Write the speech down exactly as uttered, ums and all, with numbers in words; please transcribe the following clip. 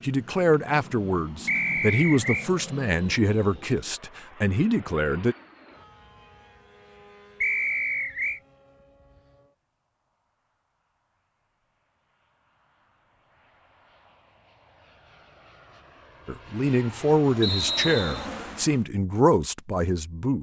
He declared afterwards that he was the first man she had ever kissed, and he declared that leaning forward in his chair, seemed engrossed by his boot.